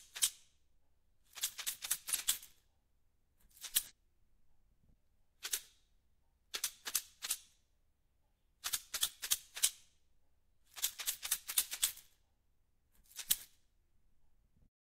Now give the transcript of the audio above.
(no speech)